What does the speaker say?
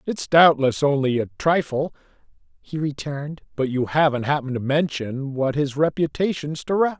"It's doubtless only a trifle," he returned, "but you haven't happened to mention what his reputation's to